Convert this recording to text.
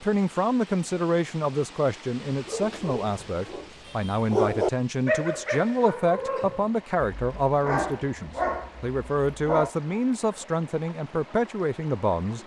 Turning from the consideration of this question in its sectional aspect, I now invite attention to its general effect upon the character of our institutions, referred to as the means of strengthening and perpetuating the bonds